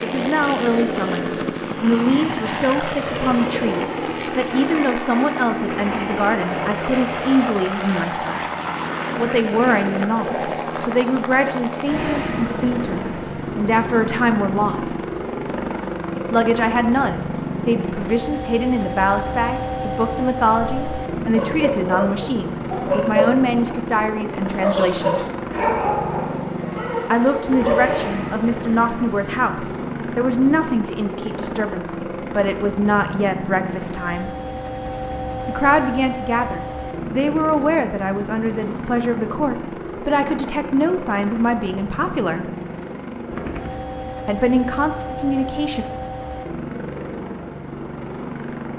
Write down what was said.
It was now early summer, and the leaves were so thick upon the trees that even though someone else had entered the garden I could have easily hidden myself. What they were I knew not, for they grew gradually fainter and fainter, and after a time were lost. Luggage I had none, save the provisions hidden in the ballast bag, the books of mythology, and the treatises on machines, with my own manuscript diaries and translations. I looked in the direction of Mr. Nosnibor's house. There was nothing to indicate disturbance, but it was not yet breakfast time. The crowd began to gather. They were aware that I was under the displeasure of the court, but I could detect no signs of my being unpopular. I had been in constant communication